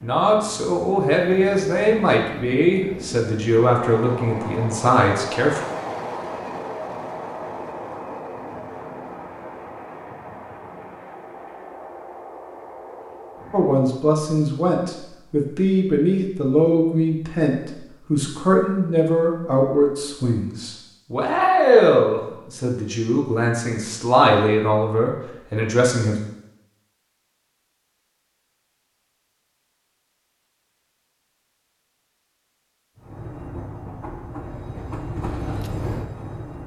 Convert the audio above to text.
"Not so heavy as they might be," said the Jew after looking at the insides carefully. One's blessings went with thee beneath the low green tent, whose curtain never outward swings. "Well," said the Jew, glancing slyly at Oliver and addressing him.